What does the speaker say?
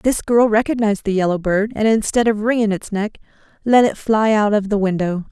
This girl recognized the yellow bird, and instead of wringing its neck, let it fly out of the window.